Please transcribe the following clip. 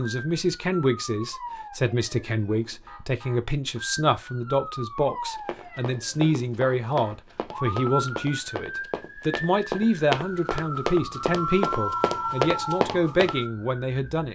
of Mrs. Kenwigs's," said Mr. Kenwigs, taking a pinch of snuff from the doctor's box and then sneezing very hard, for he wasn't used to it, "that might leave their £100 apiece to 10 people and yet not go begging when they had done it."